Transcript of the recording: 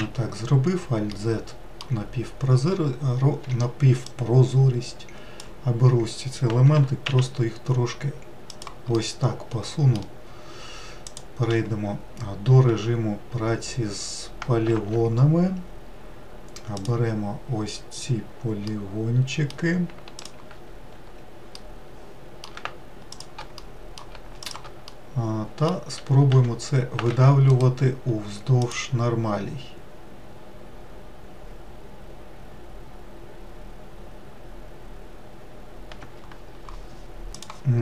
Так, зробив Alt-Z напівпрозорість, а беру ці елементи, просто їх трошки ось так посуну. Перейдемо до режиму праці з полігонами. Беремо ось ці полігончики. Та спробуємо це видавлювати уздовж нормалій.